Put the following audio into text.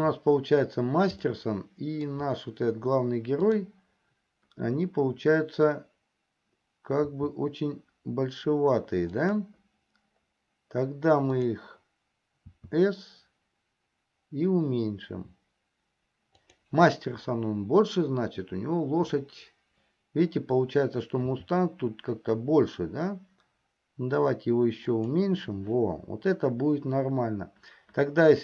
У нас получается Мастерсон и наш вот этот главный герой, они получаются как бы очень большеватые, да? Тогда мы их S и уменьшим. Мастерсон он больше, значит, у него лошадь. Видите, получается, что Мустанг тут как-то больше, да? Давайте его еще уменьшим. Во, вот это будет нормально. Тогда, если